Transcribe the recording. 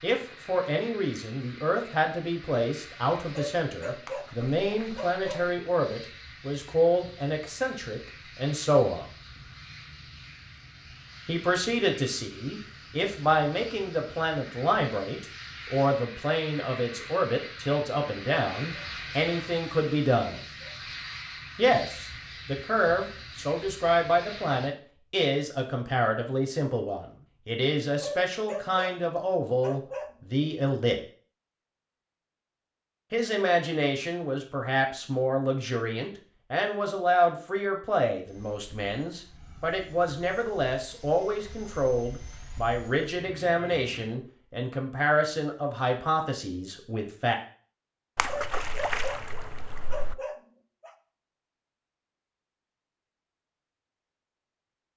If, for any reason, the Earth had to be placed out of the center, the main planetary orbit was called an eccentric, and so on. He proceeded to see if by making the planet librate, or the plane of its orbit tilt up and down, anything could be done. Yes, the curve so described by the planet is a comparatively simple one. It is a special kind of oval, the ellipse. His imagination was perhaps more luxuriant, and was allowed freer play than most men's, but it was nevertheless always controlled by rigid examination and comparison of hypotheses with facts.